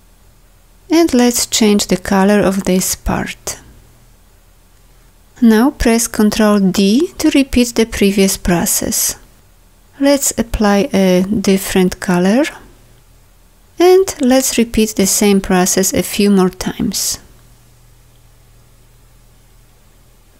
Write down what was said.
And let's change the color of this part. Now press Ctrl D to repeat the previous process. Let's apply a different color. And let's repeat the same process a few more times.